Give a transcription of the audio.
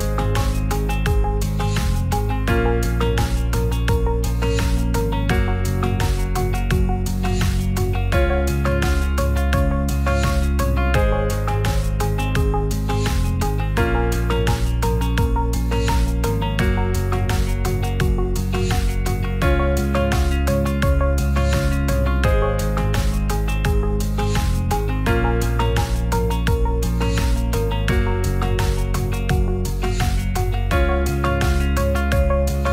(no speech)